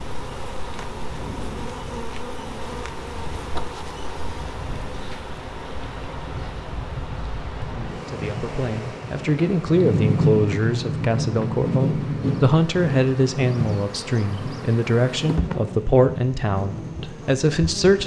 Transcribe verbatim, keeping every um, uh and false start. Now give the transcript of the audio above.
To the upper plain. After getting clear of the enclosures of Casa del Corvo, the hunter headed his animal upstream, in the direction of the port and town, as if in search